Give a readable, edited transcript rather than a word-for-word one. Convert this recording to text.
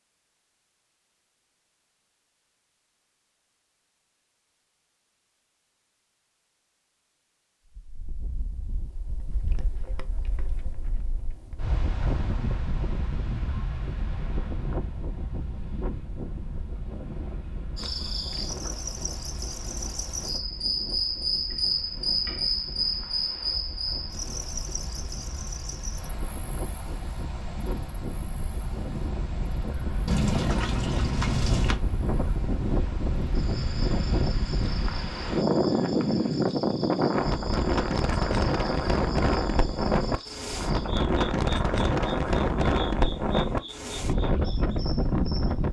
(no speech)